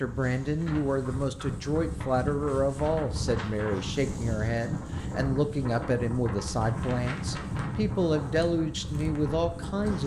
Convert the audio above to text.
Brandon, you are the most adroit flatterer of all, said Mary, shaking her head and looking up at him with a side glance. People have deluged me with all kinds